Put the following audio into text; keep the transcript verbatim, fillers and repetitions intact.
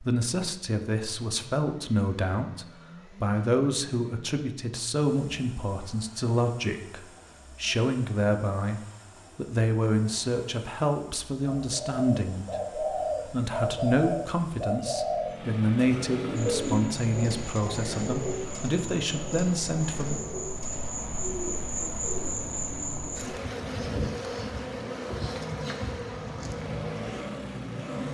The necessity of this was felt, no doubt, by those who attributed so much importance to logic, showing thereby that they were in search of helps for the understanding, and had no confidence in the native and spontaneous process of them, and if they should then send for them.